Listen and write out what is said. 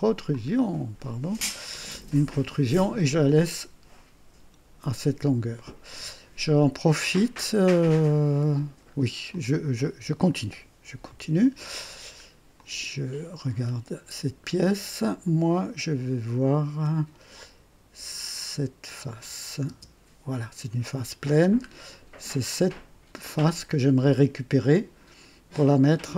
protrusion, pardon, une protrusion, et je la laisse à cette longueur. J'en profite, oui, je continue. Je regarde cette pièce. Moi, je vais voir cette face. Voilà, c'est une face pleine. C'est cette face que j'aimerais récupérer pour la mettre